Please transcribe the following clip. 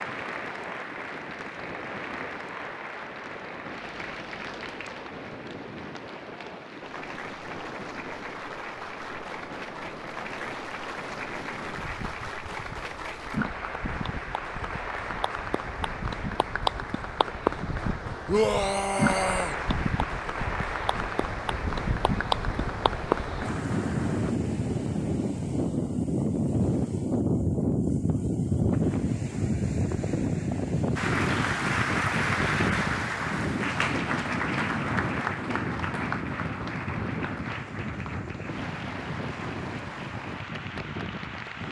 (no speech)